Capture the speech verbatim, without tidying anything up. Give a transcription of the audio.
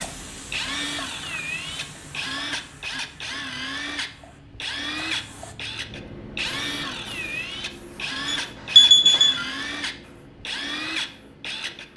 (no speech)